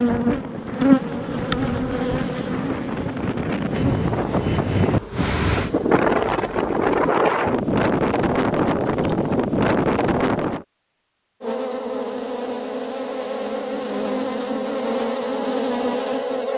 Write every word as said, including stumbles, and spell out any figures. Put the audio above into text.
(no speech)